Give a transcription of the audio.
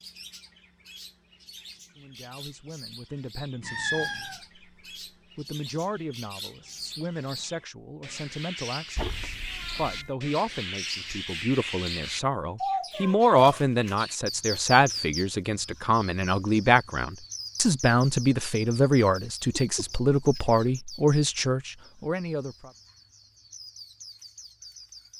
To endow his women with independence of soul. With the majority of novelists, women are sexual or sentimental accidents. But though he often makes his people beautiful in their sorrow, he more often than not sets their sad figures against a common and ugly background. This is bound to be the fate of every artist who takes his political party, or his church, or any other property.